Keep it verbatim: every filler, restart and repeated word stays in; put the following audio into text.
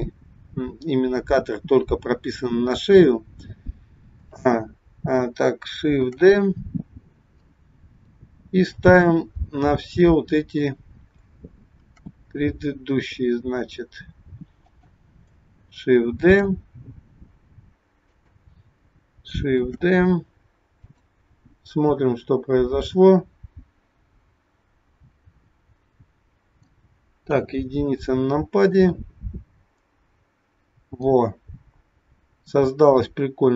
именно катер только прописан на шею. А, а, так, Shift D. И ставим на все вот эти предыдущие, значит, Shift D. Shift D. Смотрим, что произошло. Так, единица на нампаде. Во. Создалась прикольная.